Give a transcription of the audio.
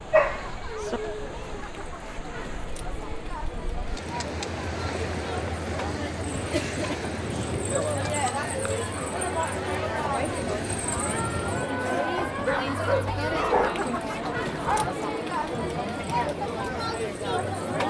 (no speech)